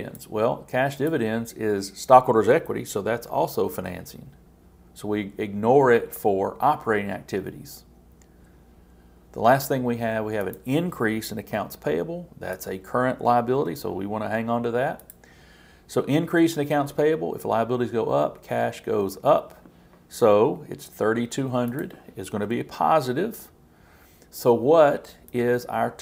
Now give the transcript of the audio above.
Well, cash dividends is stockholders' equity, so that's also financing. So we ignore it for operating activities. The last thing we have an increase in accounts payable. That's a current liability, so we want to hang on to that. So increase in accounts payable, if liabilities go up, cash goes up. So it's $3,200 is going to be a positive. So what is our